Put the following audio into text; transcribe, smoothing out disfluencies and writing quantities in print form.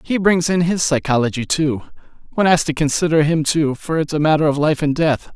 He brings in his psychology too. One has to consider him too, for it's a matter of life and death.